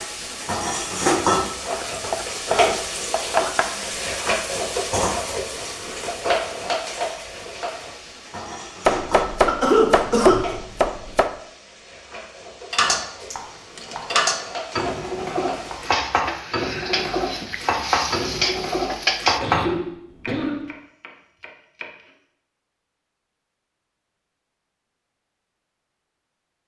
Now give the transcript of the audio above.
(no speech)